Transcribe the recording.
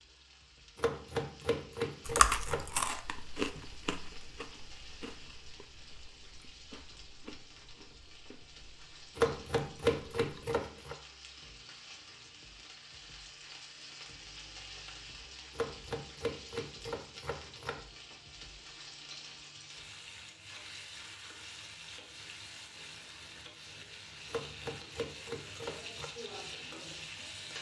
(no speech)